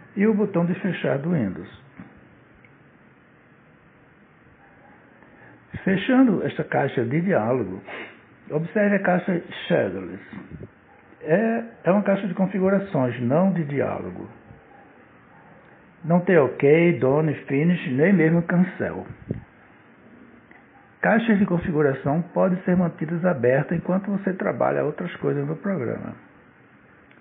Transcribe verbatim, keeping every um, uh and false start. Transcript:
e o botão de fechar do Windows. Fechando esta caixa de diálogo, observe a caixa Shadowless. É, é uma caixa de configurações, não de diálogo. Não tem OK, Done, Finish, nem mesmo Cancel. Caixas de configuração podem ser mantidas abertas enquanto você trabalha outras coisas no programa.